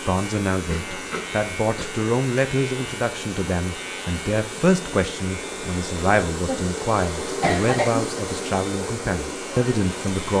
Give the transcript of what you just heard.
Franz and Albert, that brought Jerome letters of introduction to them, and their first question on his arrival was to inquire the whereabouts of his traveling companion. Evident from the